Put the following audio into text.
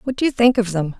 What do you think of them?